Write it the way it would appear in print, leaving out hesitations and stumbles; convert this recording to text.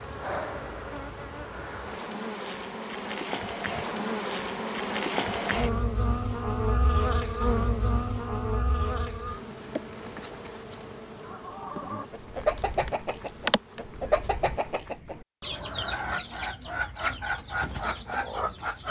(no speech)